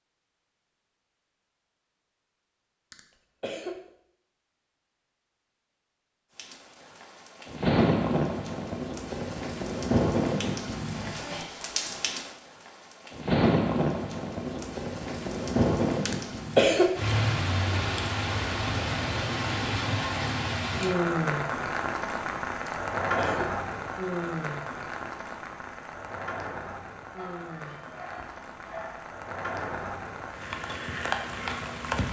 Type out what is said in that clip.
(no speech)